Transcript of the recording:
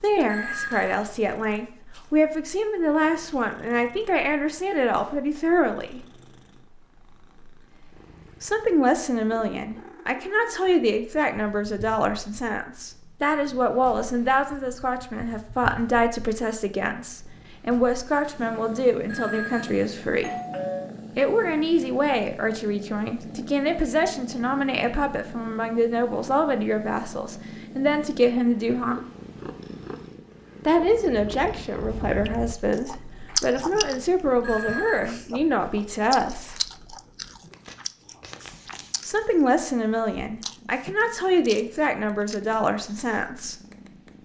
There, cried Elsie at length. We have examined the last one, and I think I understand it all pretty thoroughly. Something less than $1 million. I cannot tell you the exact numbers of dollars and cents. That is what Wallace and thousands of Scotchmen have fought and died to protest against, and what Scotchmen will do until their country is free. It were an easy way, Archie rejoined, to gain in possession to nominate a puppet from among the nobles already your vassals, and then to get him to do harm. That is an objection, replied her husband, but if not insuperable to her, need not be to us. Something less than $1 million. I cannot tell you the exact numbers of dollars and cents.